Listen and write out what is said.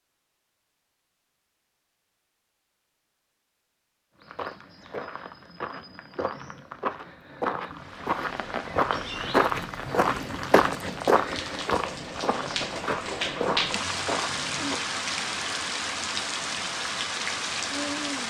(no speech)